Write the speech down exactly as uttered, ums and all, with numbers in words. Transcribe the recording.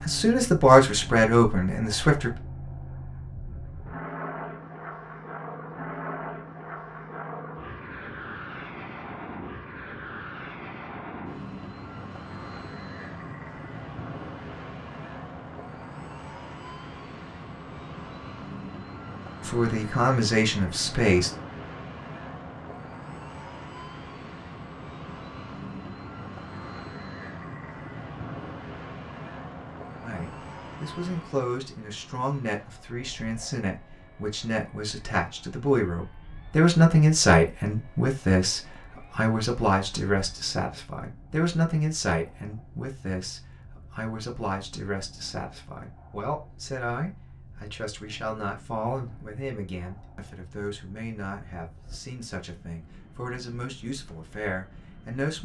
As soon as the bars were spread open and the swifter for the economization of space, this was enclosed in a strong net of three-strand sinnet, which net was attached to the buoy rope. There was nothing in sight, and with this, I was obliged to rest dissatisfied. There was nothing in sight, and with this, I was obliged to rest dissatisfied. Well, said I, I trust we shall not fall with him again. The benefit of those who may not have seen such a thing, for it is a most useful affair, and no